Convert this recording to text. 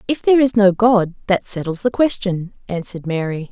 "If there is no God, that settles the question," answered Mary.